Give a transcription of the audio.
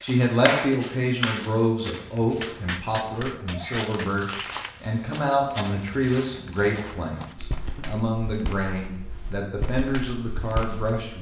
She had left the occasional groves of oak and poplar and silver birch and come out on the treeless great plains among the grain that the fenders of the car brushed